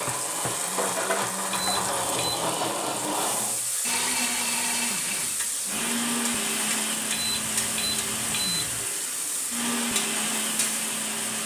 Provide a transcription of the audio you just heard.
(no speech)